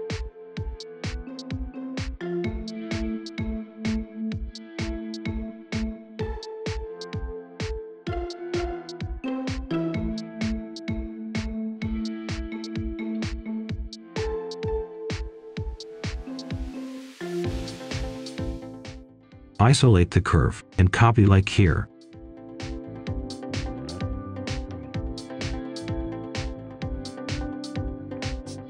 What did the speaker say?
Isolate the curve and copy like here.